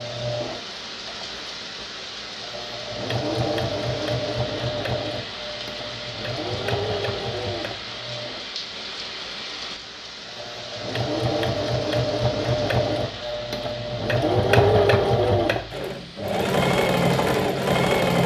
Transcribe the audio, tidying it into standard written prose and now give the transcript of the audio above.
(no speech)